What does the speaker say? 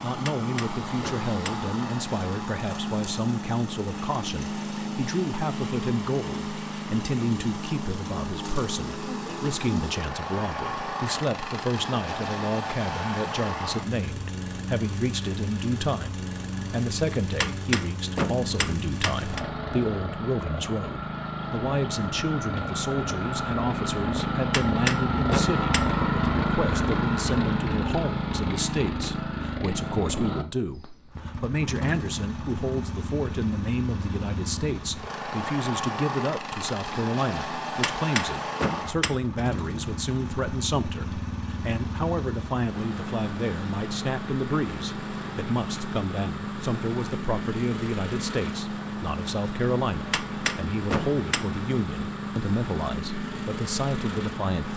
Not knowing what the future held, and inspired perhaps by some counsel of caution, he drew half of it in gold, intending to keep it about his person, risking the chance of robbery. He slept the first night at a log cabin that Jarvis had named, having reached it in due time, and the second day he reached, also in due time, the old wilderness road. The wives and children of the soldiers and officers had been landed in the city, with the request that we send them to their homes in the States, which of course we will do. But Major Anderson, who holds the fort in the name of the United States, refuses to give it up to South Carolina, which claims it. Circling batteries would soon threaten Sumter, and however defiantly the flag there might snap in the breeze, it must come down. Sumter was the property of the United States, not of South Carolina, and he would hold it for the Union. Sentimentalize, but the sight of the defiant